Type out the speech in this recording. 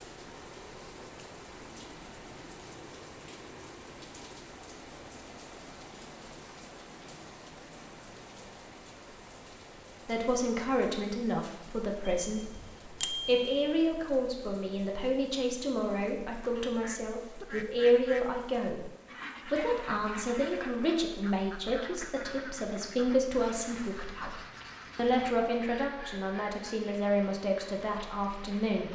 That was encouragement enough for the present. If Ariel calls for me in the pony chase tomorrow, I thought to myself, with Ariel I go. With that answer, the incorrigible Major kissed the tips of his fingers to us and walked out. The letter of introduction I might have seen Miserrimus Dexter that afternoon.